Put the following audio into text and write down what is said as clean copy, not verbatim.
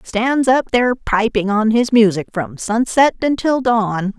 Stands up there piping on his music from sunset until dawn.